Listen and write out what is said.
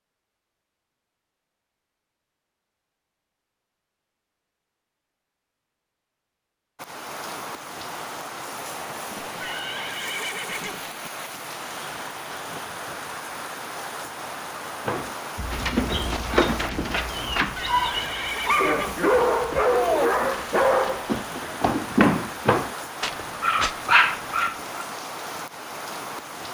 (no speech)